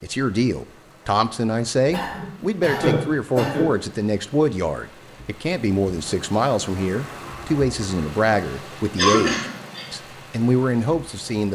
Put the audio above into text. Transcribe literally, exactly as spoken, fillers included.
It's your deal. Thompson, I say, we'd better take three or four cords at the next wood yard. It can't be more than six miles from here. Two aces and a bragger, with the age. And we were in hopes of seeing the